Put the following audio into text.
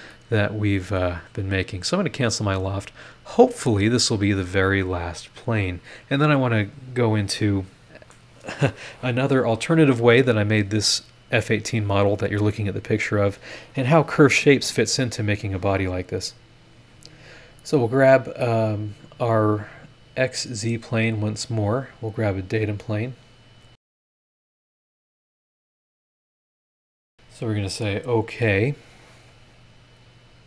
that we've been making. So I'm going to cancel my loft. Hopefully this will be the very last plane. And then I want to go into another alternative way that I made this F-18 model that you're looking at the picture of, and how curved shapes fits into making a body like this. So we'll grab our XZ plane once more. We'll grab a datum plane. So we're going to say OK.